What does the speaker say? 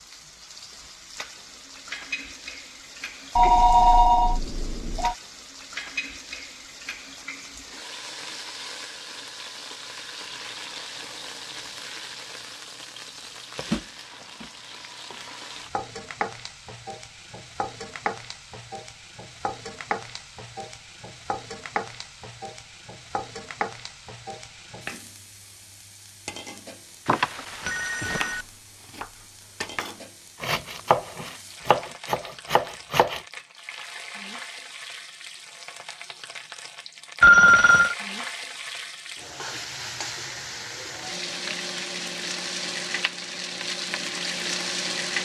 (no speech)